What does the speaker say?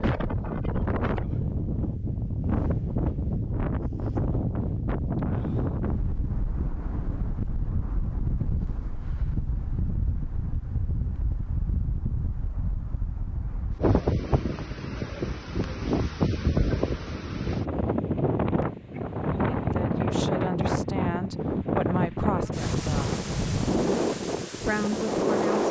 Then you should understand what my processes are. Round report out.